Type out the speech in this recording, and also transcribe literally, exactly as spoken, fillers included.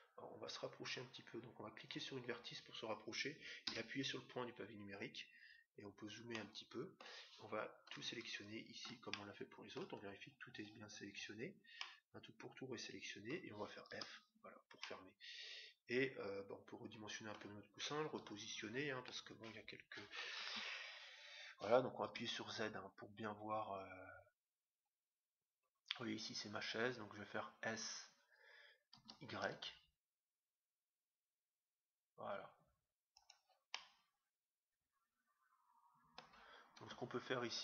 Alors, on va se rapprocher un petit peu, donc on va cliquer sur une vertice pour se rapprocher et appuyer sur le point du pavé numérique et on peut zoomer un petit peu. On va tout sélectionner ici comme on l'a fait pour les autres, on vérifie que tout est bien sélectionné, un tout pour tout est sélectionné et on va faire F, voilà, pour fermer. Et euh, bah, on peut redimensionner un peu notre coussin, le repositionner, hein, parce que bon, il y a quelques... Voilà, donc on va appuyer sur Z hein, pour bien voir... Euh... Vous voyez ici c'est ma chaise, donc je vais faire S, Y. Voilà. Donc ce qu'on peut faire ici,